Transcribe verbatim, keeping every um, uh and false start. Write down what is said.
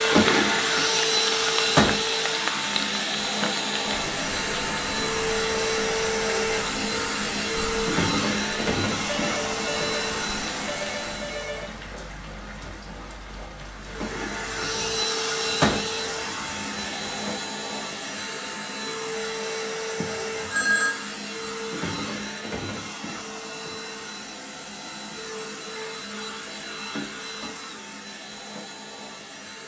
(no speech)